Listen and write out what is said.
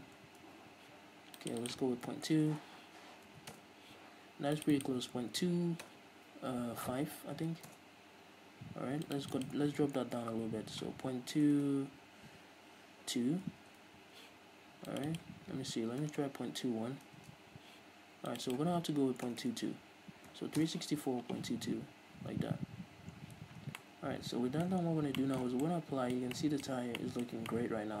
Okay, let's go with 0.2. Now it's pretty close. 0.25, I think. All right, let's drop that down a little bit. So 0.22. All right, let me see. Let me try 0.21. All right, so we're gonna have to go with 0.22. So 364.22, like that. All right, so with that done, what we're gonna do now is we're gonna apply. You can see the tire is looking great right now.